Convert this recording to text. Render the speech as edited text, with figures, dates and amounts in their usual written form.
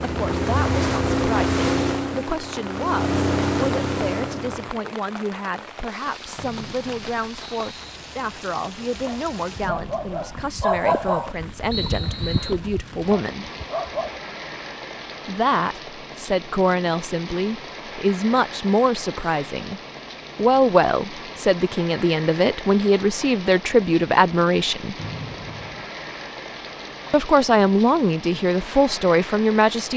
Of course, that was not surprising. The question was it fair to disappoint one who had, perhaps, some little grounds for... After all, he had been no more gallant than was customary from a prince and a gentleman to a beautiful woman. "That," said Coronel simply, "is much more surprising." "Well, well," said the king at the end of it, when he had received their tribute of admiration. "Of course I am longing to hear the full story from your Majesty